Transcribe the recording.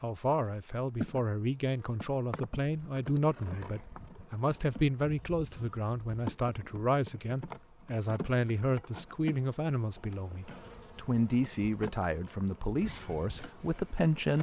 How far I fell before I regained control of the plane, I do not know, but I must have been very close to the ground when I started to rise again, as I plainly heard the squealing of animals below me. Twin DC retired from the police force with a pension